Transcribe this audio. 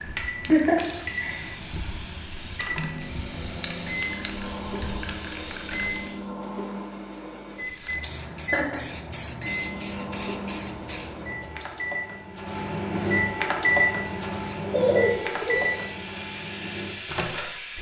(no speech)